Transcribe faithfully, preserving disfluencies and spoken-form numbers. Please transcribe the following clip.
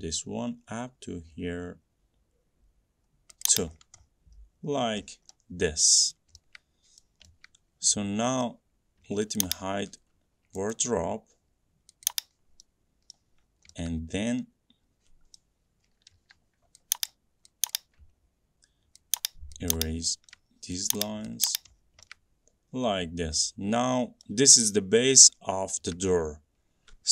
this one up to here too, like this. So now let me hide wardrobe, and then erase these lines like this. Now this is the base of the door.